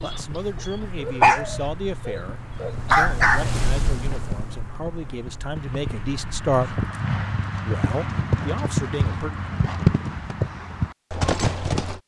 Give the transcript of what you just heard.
But some other German aviators saw the affair, apparently recognized our uniforms, and probably gave us time to make a decent start. Well, the officer being a